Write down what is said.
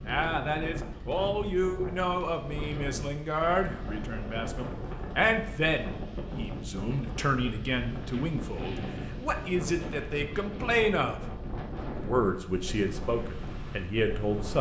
That is all you know of me, Miss Lingard, returned Bascom. And then, he resumed, turning again to Wingfold, what is it that they complain of? Words which she had spoken, and he had told